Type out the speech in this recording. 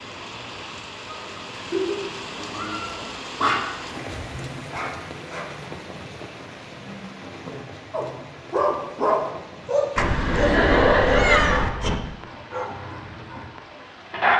(no speech)